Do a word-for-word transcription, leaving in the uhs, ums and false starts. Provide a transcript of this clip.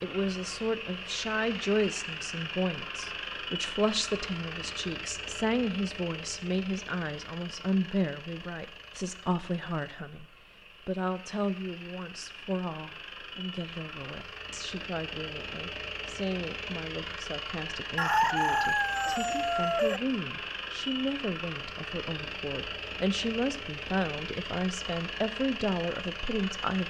It was a sort of shy joyousness and buoyance, which flushed the tan of his cheeks, sang in his voice, made his eyes almost unbearably bright. "This is awfully hard, honey, but I'll tell you once for all and get it over with," she cried brilliantly, saying it with my look of sarcastic incredulity. Taken from her room! She never went of her own accord, and she must be found if I spend every dollar of the pittance I have